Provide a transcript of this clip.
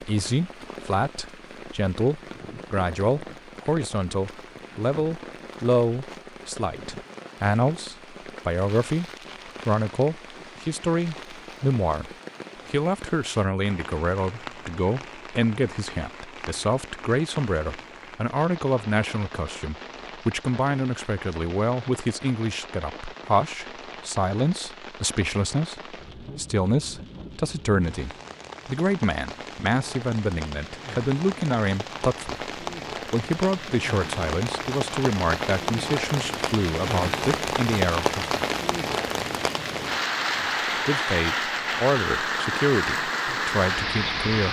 easy, flat, gentle, gradual, horizontal, level, low, slight. Annals, biography, chronicle, history, memoir. He left her suddenly in the corredor to go and get his hand, the soft gray sombrero, an article of national costume, which combined unexpectedly well with his English get-up. Hush, silence, speechlessness, stillness, taciturnity. The great man, massive and benignant, had been looking at him thoughtfully. When he broke the short silence, it was to remark that musicians flew about thick in the air of custom. Good faith, order, security, tried to keep clear